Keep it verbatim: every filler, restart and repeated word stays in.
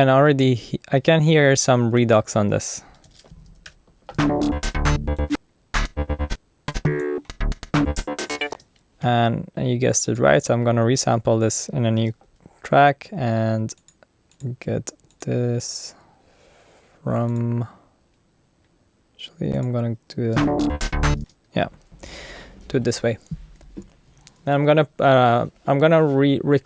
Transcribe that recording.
And already I can hear some redux on this. And you guessed it right, so I'm gonna resample this in a new track and get this from, actually I'm gonna do it, yeah, do it this way. And I'm gonna uh, I'm gonna re, re